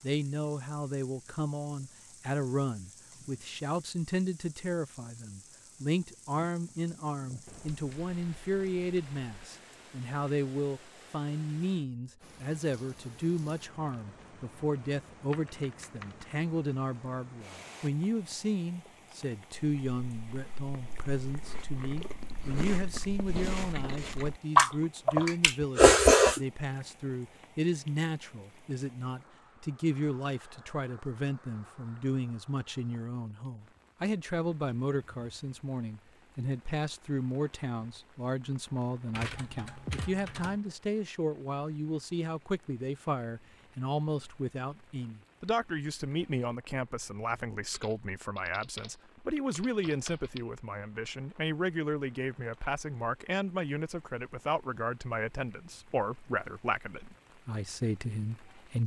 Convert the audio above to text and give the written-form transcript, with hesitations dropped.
They know how they will come on at a run, with shouts intended to terrify them, linked arm in arm into one infuriated mass, and how they will find means, as ever, to do much harm before death overtakes them, tangled in our barbed wire. When you have seen, said 2 young Breton peasants to me, when you have seen with your own eyes what these brutes do in the villages they pass through, it is natural, is it not, to give your life to try to prevent them from doing as much in your own home. I had traveled by motor car since morning, and had passed through more towns, large and small, than I can count. If you have time to stay a short while, you will see how quickly they fire, and almost without aiming. The doctor used to meet me on the campus and laughingly scold me for my absence, but he was really in sympathy with my ambition, and he regularly gave me a passing mark and my units of credit without regard to my attendance, or rather, lack of it. I say to him,